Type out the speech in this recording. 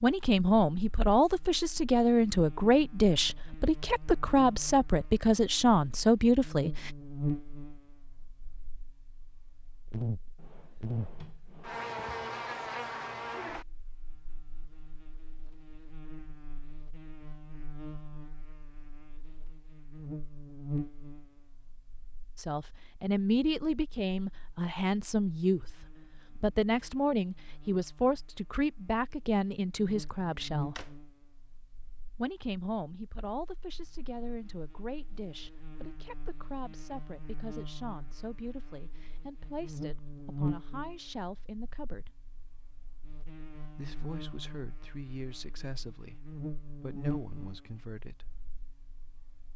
When he came home he put all the fishes together into a great dish, but he kept the crab separate because it shone so beautifully. And immediately became a handsome youth. But the next morning he was forced to creep back again into his crab shell. When he came home he put all the fishes together into a great dish, but he kept the crab separate because it shone so beautifully, and placed it upon a high shelf in the cupboard. This voice was heard 3 years successively, but no one was converted.